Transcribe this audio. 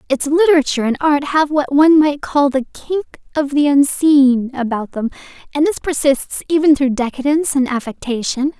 Its literature and art have what one might call the kink of the unseen about them, and this persists even through decadence and affectation.